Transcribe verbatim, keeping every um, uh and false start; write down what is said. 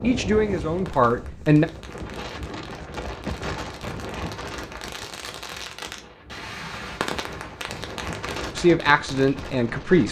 each doing his own part, and of accident and caprice.